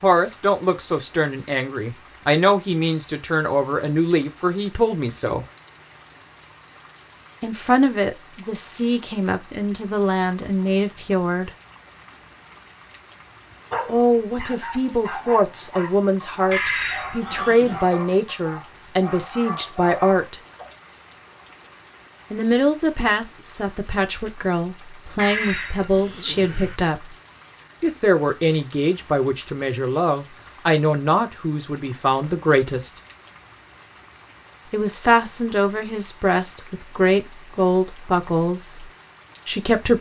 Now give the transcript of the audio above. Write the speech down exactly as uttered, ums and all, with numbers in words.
Horace, don't look so stern and angry. I know he means to turn over a new leaf, for he told me so. In front of it, the sea came up into the land and made a fjord. Oh, what a feeble fort's a woman's heart, betrayed by nature and besieged by art. In the middle of the path sat the Patchwork Girl, playing with pebbles she had picked up. If there were any gauge by which to measure love, I know not whose would be found the greatest. It was fastened over his breast with great gold buckles. She kept her